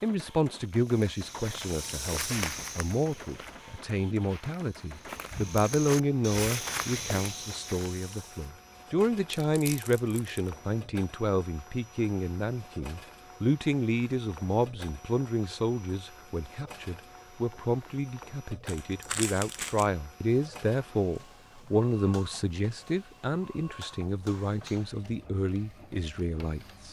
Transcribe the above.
In response to Gilgamesh's question as to how he, a mortal, attained immortality, the Babylonian Noah recounts the story of the flood. During the Chinese Revolution of 1912 in Peking and Nanking, looting leaders of mobs and plundering soldiers, when captured, were promptly decapitated without trial. It is, therefore, one of the most suggestive and interesting of the writings of the early Israelites.